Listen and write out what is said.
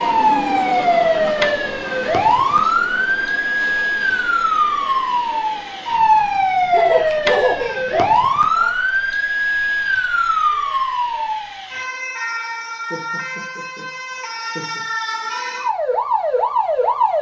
(no speech)